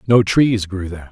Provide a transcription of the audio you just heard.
No trees grew there.